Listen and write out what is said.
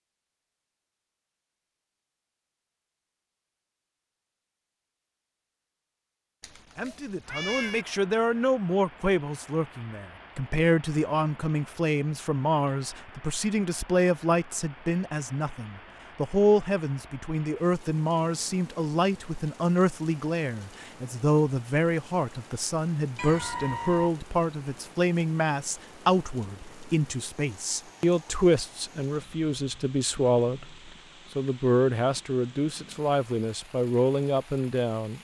Empty the tunnel and make sure there are no more Quabos lurking there. Compared to the oncoming flames from Mars, the preceding display of lights had been as nothing. The whole heavens between the Earth and Mars seemed alight with an unearthly glare, as though the very heart of the sun had burst and hurled part of its flaming mass outward into space. The eel twists and refuses to be swallowed, so the bird has to reduce its liveliness by rolling up and down